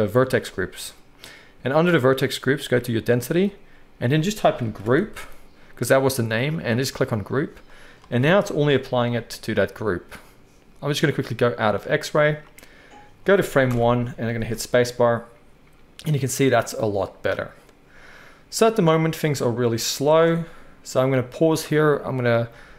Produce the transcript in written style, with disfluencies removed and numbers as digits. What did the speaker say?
vertex groups. And under the vertex groups, go to your density and then just type in group, because that was the name, and just click on group. And now it's only applying it to that group. I'm just going to quickly go out of X-ray, go to frame 1, and I'm going to hit spacebar, and you can see that's a lot better. So at the moment things are really slow, so I'm going to pause here. I'm going to